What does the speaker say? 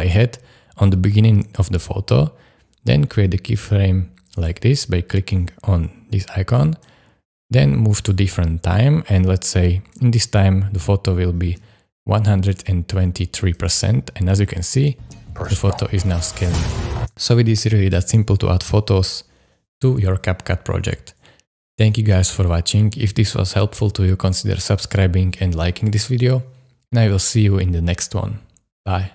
I had on the beginning of the photo, then create the keyframe like this by clicking on this icon, then move to different time, and let's say in this time the photo will be 123%, and as you can see, the photo is now scaling. So it is really that simple to add photos to your CapCut project. Thank you guys for watching. If this was helpful to you, consider subscribing and liking this video, and I will see you in the next one. Bye.